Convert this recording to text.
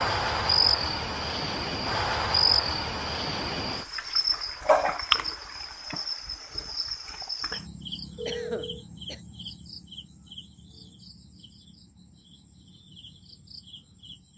(no speech)